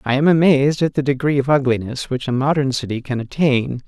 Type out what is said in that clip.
I am amazed at the degree of ugliness which a modern city can attain